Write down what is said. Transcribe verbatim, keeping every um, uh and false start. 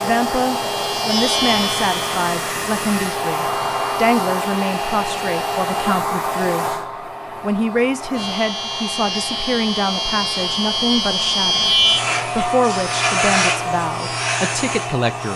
Vampa, when this man is satisfied, let him be free. Danglars remained prostrate while the Count withdrew. When he raised his head, he saw disappearing down the passage nothing but a shadow, before which the bandits bowed. A ticket collector